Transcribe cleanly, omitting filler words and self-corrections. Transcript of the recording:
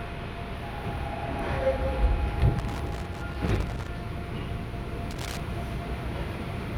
(no speech)